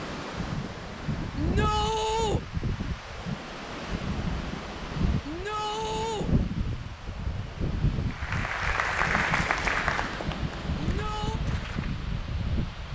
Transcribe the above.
No! No! No!